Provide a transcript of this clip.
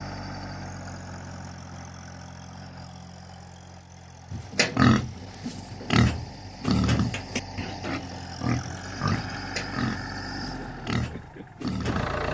(no speech)